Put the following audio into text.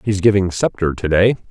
He's giving scepter today.